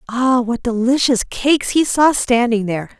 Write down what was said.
Ah, what delicious cakes he saw standing there.